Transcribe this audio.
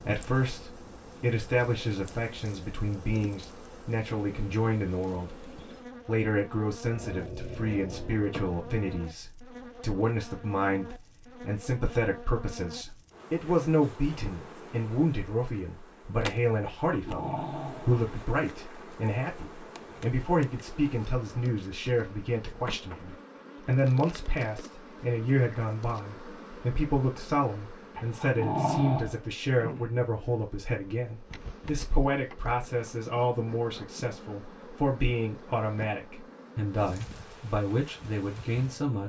At first, it establishes affections between beings naturally conjoined in the world. Later, it grows sensitive to free and spiritual affinities, to oneness of mind and sympathetic purposes. It was no beaten and wounded ruffian, but a hale and hearty fellow, who looked bright and happy, and before he could speak and tell his news the sheriff began to question him. And then months passed, and a year had gone by, and people looked solemn, and said it seemed as if the sheriff would never hold up his head again. This poetic process is all the more successful for being automatic. And I, by which they would gain so much,